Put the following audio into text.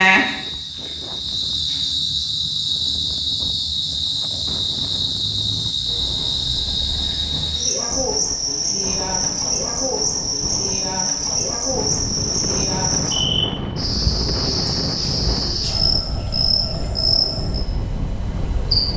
Iya.